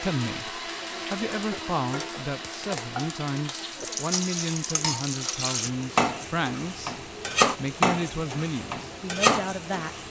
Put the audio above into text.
Tell me, have you ever thought that 7 times 1,700,000 francs make nearly 12 million? Be no doubt of that.